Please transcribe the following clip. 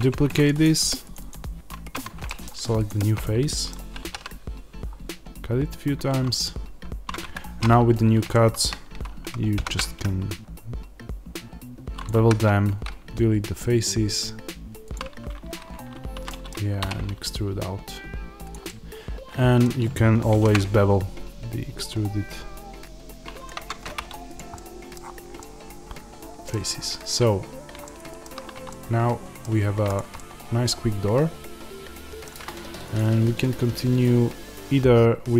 Duplicate this, select the new face, cut it a few times. Now with the new cuts, you just can bevel them, delete the faces, yeah, and extrude out. And you can always bevel the extruded faces. So now we have a nice quick door, and we can continue either with